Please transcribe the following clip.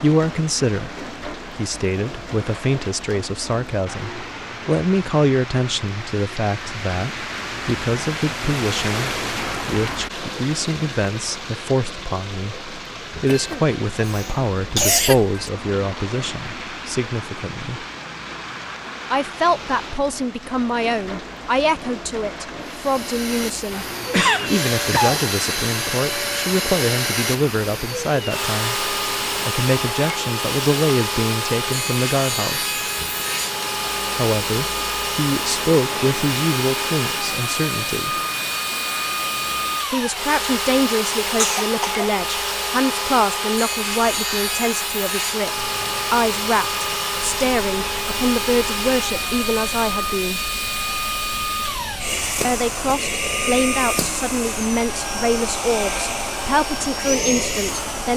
"You are considerate," he stated with the faintest trace of sarcasm. "Let me call your attention to the fact that, because of the position which recent events have forced upon me, it is quite within my power to dispose of your opposition," significantly. I felt that pulsing become my own. I echoed to it, throbbed in unison. Even if the judge of the Supreme Court should require him to be delivered up inside that time, I can make objections that will delay his being taken from the guardhouse. However, he spoke with his usual clearness and certainty. He was crouching dangerously close to the lip of the ledge, hands clasped and knuckles white with the intensity of his grip, eyes rapt, staring upon the verge of worship even as I had been. Ere they crossed, flamed out suddenly immense, rayless orbs, palpitant for an instant, then